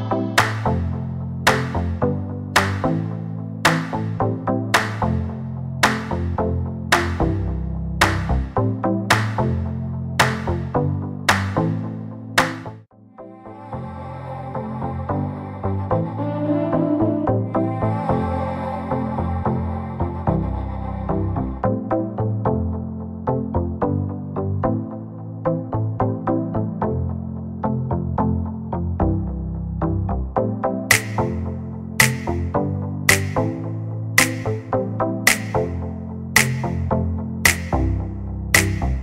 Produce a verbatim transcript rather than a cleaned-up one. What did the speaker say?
(no speech)